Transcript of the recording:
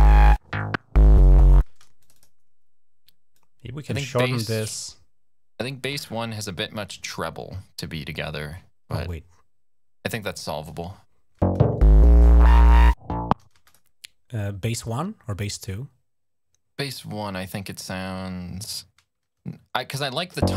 Maybe we can shorten this. I think bass 1 has a bit much treble to be together. But wait. I think that's solvable. Bass 1 or bass 2? Bass 1, I think it sounds... Because I like the